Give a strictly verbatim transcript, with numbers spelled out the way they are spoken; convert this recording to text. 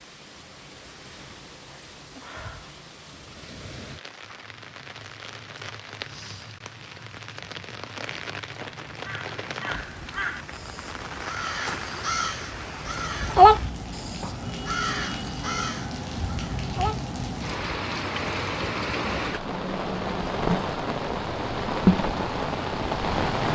(no speech)